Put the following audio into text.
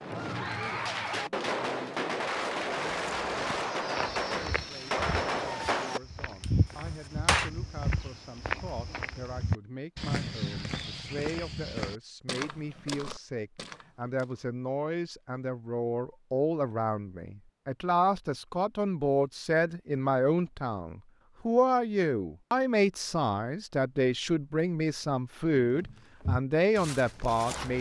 I had now to look out for some spot where I could make my home. The sway of the earth made me feel sick, and there was a noise and a roar all around me. At last a Scot on board said in my own tongue, "Who are you?" I made signs that they should bring me some food, and they on their part made